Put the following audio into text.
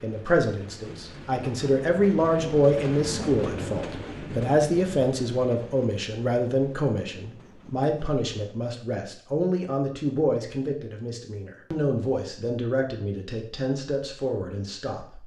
In the present instance, I consider every large boy in this school at fault, but as the offense is one of omission rather than commission, my punishment must rest only on the 2 boys convicted of misdemeanor. An unknown voice then directed me to take 10 steps forward and stop.